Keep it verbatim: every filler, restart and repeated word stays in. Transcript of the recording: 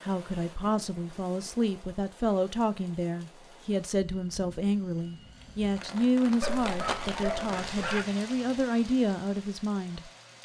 How could I possibly fall asleep with that fellow talking there? He had said to himself angrily, yet knew in his heart that their talk had driven every other idea out of his mind.